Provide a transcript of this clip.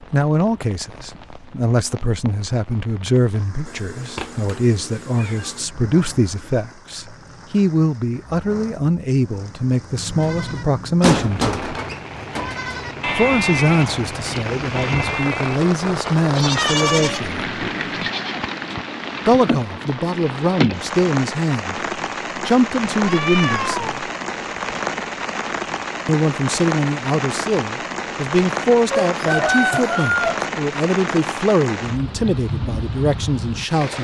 Now, in all cases, unless the person has happened to observe in pictures how it is that artists produce these effects, he will be utterly unable to make the smallest approximation to it. Florens's answer is to say that I must be the laziest man in Philadelphia. Dólokhov, the bottle of rum still in his hand, jumped into the windowsill. He went from sitting on the outer sill was being forced out by 2 footmen who were evidently flurried and intimidated by the directions and shouts